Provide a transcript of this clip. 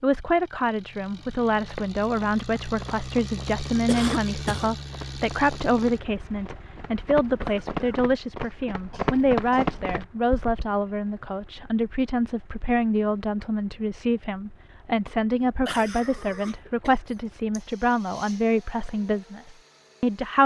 It was quite a cottage room, with a lattice window around which were clusters of jessamine and honeysuckle that crept over the casement and filled the place with their delicious perfume. When they arrived there, Rose left Oliver in the coach, under pretense of preparing the old gentleman to receive him, and sending up her card by the servant, requested to see Mr. Brownlow on very pressing business.